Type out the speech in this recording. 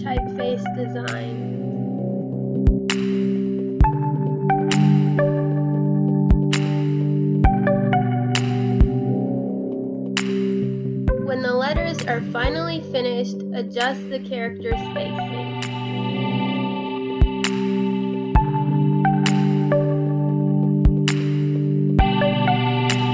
typeface design. When the letters are finally finished, adjust the character spacing.